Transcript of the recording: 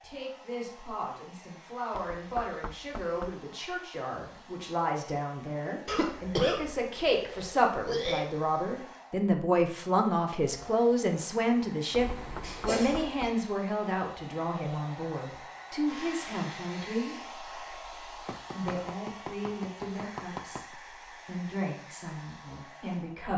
Take this pot and some flour and butter and sugar over to the churchyard, which lies down there, and bake us a cake for supper," replied the robber. Then the boy flung off his clothes and swam to the ship, where many hands were held out to draw him on board. "To his health, I drink." And they all three lifted their cups and drank silently and recovered.